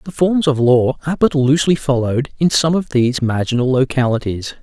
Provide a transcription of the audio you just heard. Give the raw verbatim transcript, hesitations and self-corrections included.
The forms of law are but loosely followed in some of these marginal localities.